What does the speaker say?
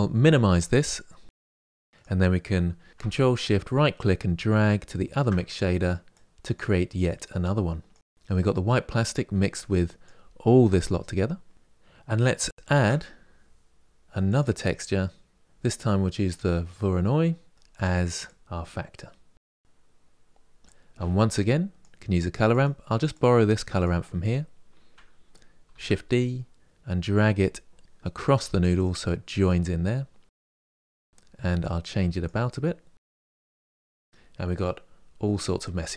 I'll minimize this, and then we can Control-Shift right-click and drag to the other mix shader to create yet another one. And we've got the white plastic mixed with all this lot together. And let's add another texture. This time we'll choose the Voronoi as our factor. And once again, can use a color ramp. I'll just borrow this color ramp from here, Shift D, and drag it across the noodle so it joins in there. And I'll change it about a bit. And we've got all sorts of messiness.